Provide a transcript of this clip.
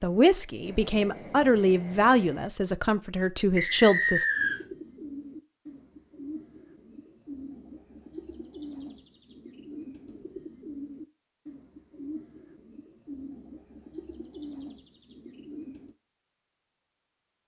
The whiskey became utterly valueless as a comforter to his chilled system.